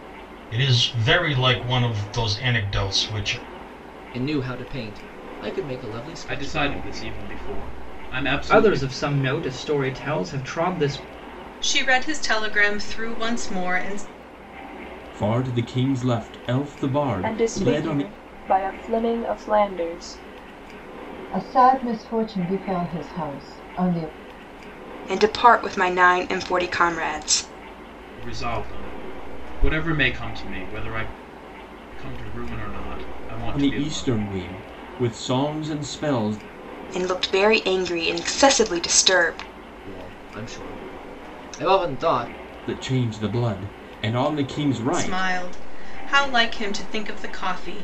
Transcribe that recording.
It is very like one of those anecdotes which... And knew how to paint. I could make a lovely sketch. I decided this even before. I'm absolutely... Others of some note, as story tells, have trod this... She read his telegram through once more and... Far to the king's left, Elf the Bard and is led on by a Fleming of Flanders. A sad misfortune befell his house on the... And depart with my 49 comrades. Resolved on it. Whatever may come to me, whether I come to ruin or not, I want to be on the eastern wing, with songs and spells. And looked very angry and excessively disturbed. Well, I'm sure. I've often thought that changed the blood, and on the king's right smiled. How like him to think of the coffee.